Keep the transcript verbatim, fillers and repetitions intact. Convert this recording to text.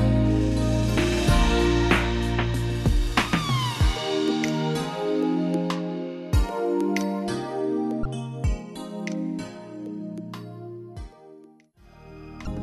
(no speech)